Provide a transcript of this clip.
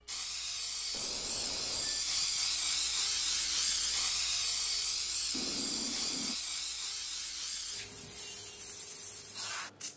(no speech)